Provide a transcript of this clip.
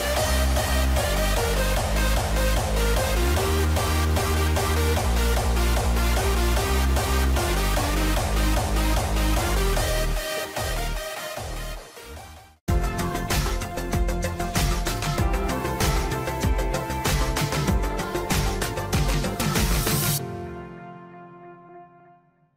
(no speech)